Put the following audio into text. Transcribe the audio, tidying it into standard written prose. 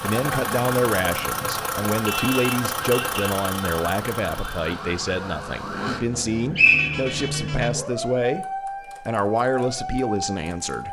The men cut down their rations, and when the two ladies joked them on their lack of appetite, they said nothing. Been seen? No ships have passed this way? And our wireless appeal isn't answered.